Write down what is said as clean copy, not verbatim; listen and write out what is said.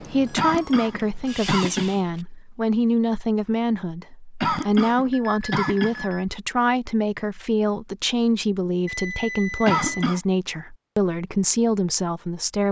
He had tried to make her think of him as a man when he knew nothing of manhood, and now he wanted to be with her and to try to make her feel the change he believed had taken place in his nature. Willard concealed himself in the stairway.